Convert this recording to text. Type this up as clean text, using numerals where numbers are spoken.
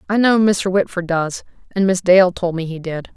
I know Mr. Whitford does, and Miss Dale told me he did.